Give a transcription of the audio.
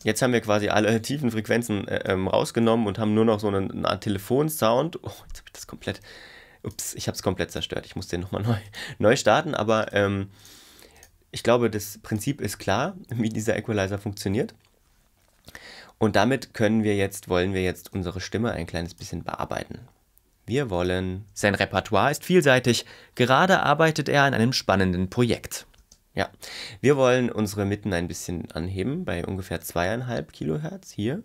Jetzt haben wir quasi alle tiefen Frequenzen rausgenommen und haben nur noch so eine Art Telefonsound. Oh, jetzt habe ich das komplett... Ups, ich habe es komplett zerstört. Ich muss den nochmal neu starten, aber ich glaube, das Prinzip ist klar, wie dieser Equalizer funktioniert. Und damit wollen wir jetzt unsere Stimme ein kleines bisschen bearbeiten. Sein Repertoire ist vielseitig, gerade arbeitet er an einem spannenden Projekt. Ja, wir wollen unsere Mitten ein bisschen anheben, bei ungefähr 2,5 Kilohertz hier.